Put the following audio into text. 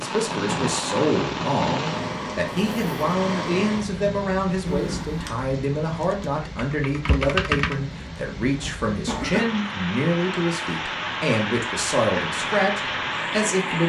This glitch was so long that he had wound the ends of them around his waist and tied them in a hard knot underneath the leather apron that reached from his chin nearly to his feet, and which was soiled and scratched as if